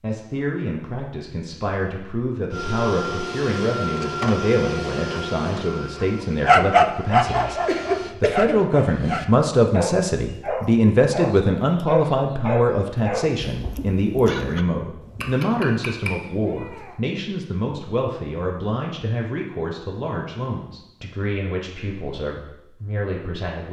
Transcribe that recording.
as theory and practice conspire to prove that the power of procuring revenue is unavailing when exercised over the states and their collective capacities. The federal government must of necessity be invested with an unqualified power of taxation in the ordinary mode. In the modern system of war, nations the most wealthy are obliged to have recourse to large loans. The degree in which pupils are merely presented